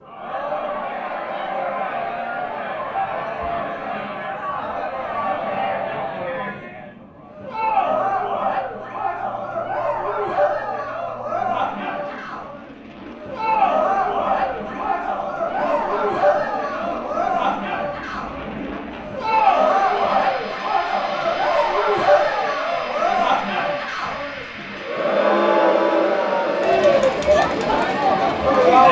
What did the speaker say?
(no speech)